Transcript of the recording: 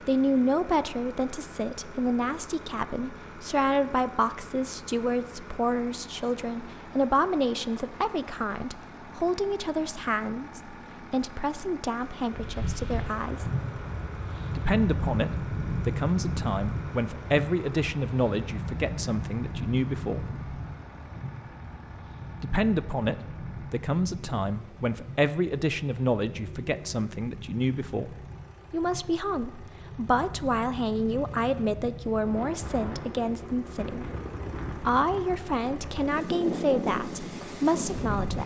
They knew no better than to sit in the nasty cabin, surrounded by boxes, stewards, porters, children, and abominations of every kind, holding each other's hands, and pressing damp handkerchiefs to their eyes. Depend upon it, there comes a time when for every addition of knowledge you forget something that you knew before. Depend upon it, there comes a time when for every addition of knowledge you forget something that you knew before. You must be hung, but while hanging you, I admit that you are more sinned against than sinning. I, your friend, cannot gainsay that, must acknowledge that.